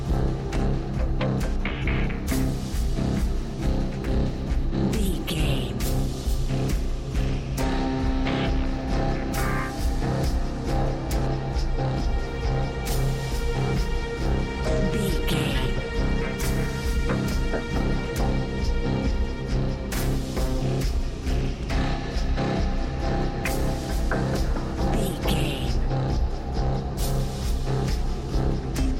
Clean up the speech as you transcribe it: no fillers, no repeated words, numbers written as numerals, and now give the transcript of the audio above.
(no speech)